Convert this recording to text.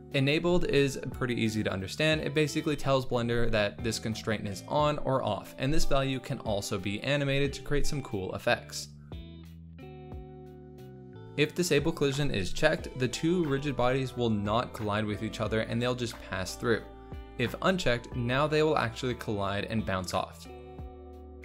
Enabled is pretty easy to understand. It basically tells Blender that this constraint is on or off, and this value can also be animated to create some cool effects. If disable collision is checked, the two rigid bodies will not collide with each other and they'll just pass through. If unchecked, now they will actually collide and bounce off.